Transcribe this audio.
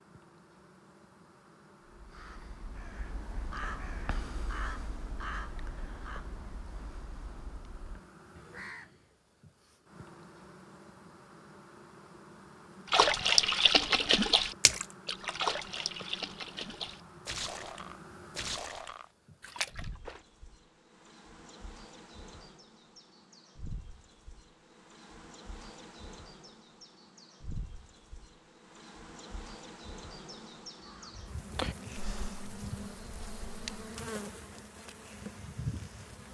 (no speech)